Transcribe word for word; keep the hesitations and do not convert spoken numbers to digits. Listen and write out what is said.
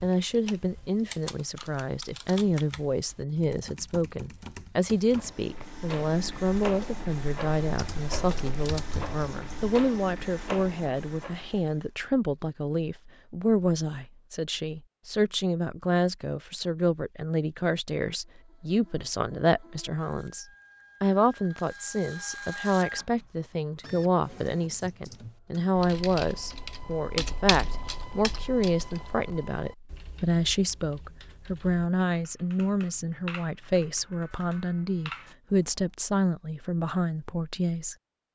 and I should have been infinitely surprised if any other voice than his had spoken, as he did speak, for the last grumble of the thunder died out in a sulky, reluctant murmur. The woman wiped her forehead with a hand that trembled like a leaf. "Where was I?" said she. "Searching about Glasgow for Sir Gilbert and Lady Carstairs. You put us on to that, Mr. Hollins." I have often thought since of how I expected the thing to go off at any second, and how I was, for it's a fact, more curious than frightened about it. But as she spoke, her brown eyes, enormous in her white face, were upon Dundee, who had stepped silently from behind the portieres.